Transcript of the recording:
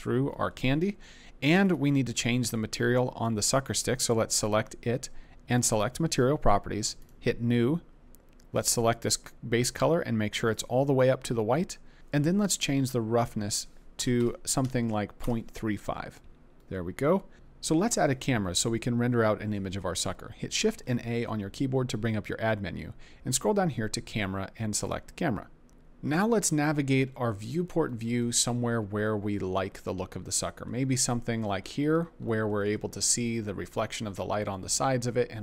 through our candy. And we need to change the material on the sucker stick. So let's select it and select material properties, hit new. Let's select this base color and make sure it's all the way up to the white. And then let's change the roughness to something like 0.35. There we go. So let's add a camera so we can render out an image of our sucker. Hit Shift and A on your keyboard to bring up your add menu and scroll down here to camera and select camera. Now let's navigate our viewport view somewhere where we like the look of the sucker. Maybe something like here where we're able to see the reflection of the light on the sides of it and